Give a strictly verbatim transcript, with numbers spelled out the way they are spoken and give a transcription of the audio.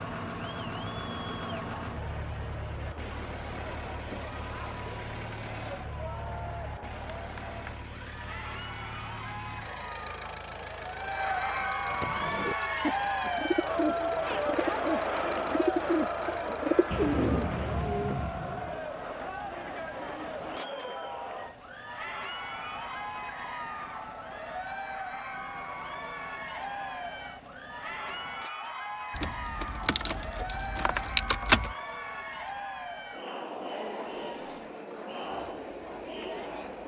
(no speech)